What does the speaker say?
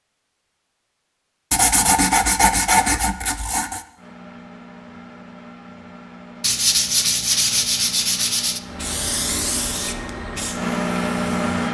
(no speech)